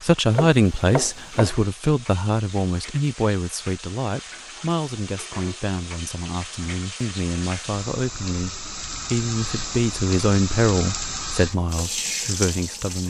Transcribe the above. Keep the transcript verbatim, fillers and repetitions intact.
Such a hiding place as would have filled the heart of almost any boy with sweet delight, Miles and Gascoigne found one summer afternoon, and me and my father openly, even if it be to his own peril, said Miles, reverting stubbornly